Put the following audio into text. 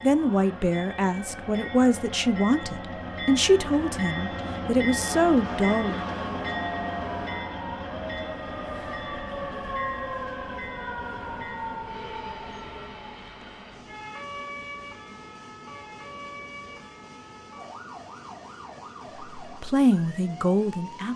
Then the white bear asked what it was that she wanted, and she told him that it was so dull. Playing with a golden apple.